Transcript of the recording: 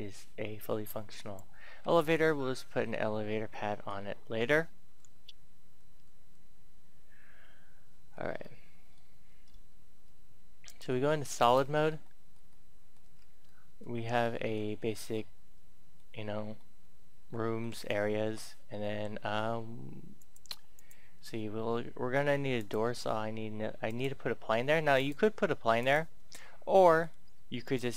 is a fully functional elevator. We'll just put an elevator pad on it later. Alright. So we go into solid mode. We have a basic, rooms, areas, and then see, we're gonna need a door, so I need to put a plane there. Now you could put a plane there, or you could just